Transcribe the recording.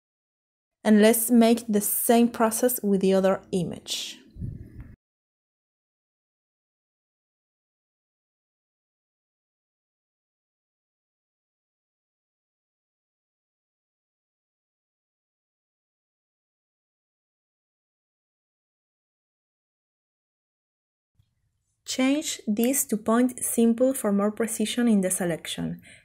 And let's make the same process with the other image. Change this to point simple for more precision in the selection.